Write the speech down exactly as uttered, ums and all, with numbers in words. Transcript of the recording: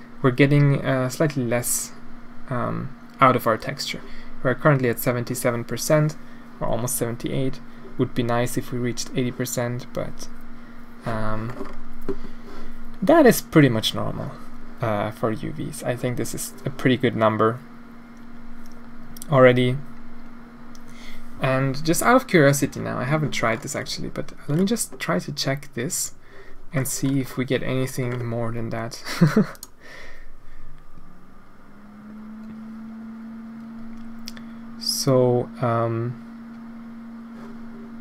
we're getting uh, slightly less um, out of our texture. We're currently at seventy-seven percent, or almost seventy-eight. Would be nice if we reached eighty percent, but um, that is pretty much normal uh, for U Vs. I think this is a pretty good number already. And just out of curiosity now, I haven't tried this actually, but let me just try to check this and see if we get anything more than that. So, um,